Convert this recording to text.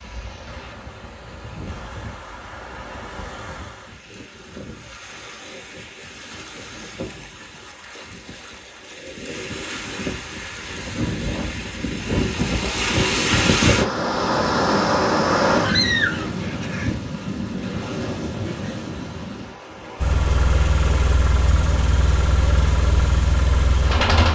(no speech)